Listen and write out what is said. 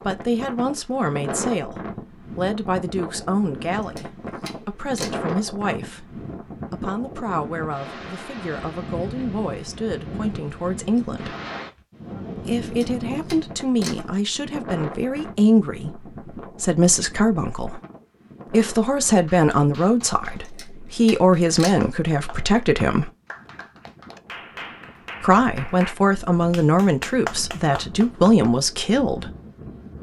But they had once more made sail, led by the Duke's own galley, a present from his wife, upon the prow whereof the figure of a golden boy stood pointing towards England. "If it had happened to me, I should have been very angry," said Mrs. Carbuncle. "If the horse had been on the roadside, he or his men could have protected him." Cry went forth among the Norman troops that Duke William was killed.